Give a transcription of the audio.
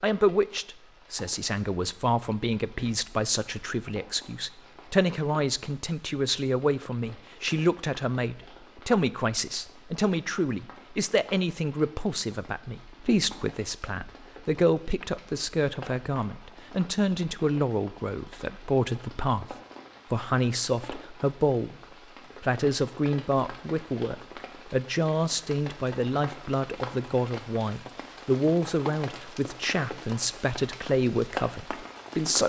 "I am bewitched." Circe's anger was far from being appeased by such a trivial excuse. Turning her eyes contemptuously away from me, she looked at her maid. "Tell me, Chrysis, and tell me truly, is there anything repulsive about me?" Pleased with this plan, the girl picked up the skirt of her garment and turned into a laurel grove that bordered the path. For honey soft, her bowl, platters of green bark wickerwork, a jar stained by the lifeblood of the god of wine. The walls around with chaff and spattered clay were covered. "Been so